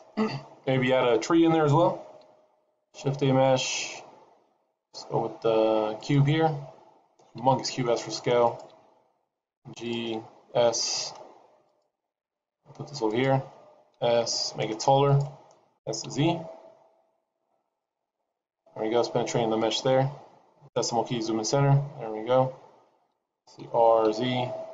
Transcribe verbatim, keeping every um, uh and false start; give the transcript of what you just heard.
Maybe add a tree in there as well. Shift A mesh. Let's go with the cube here. Humongous cube, S for scale. G, S. Put this over here. S, make it taller. S, Z. There we go, it's penetrating the mesh there. Decimal key, zoom in center. There we go. See R, Z.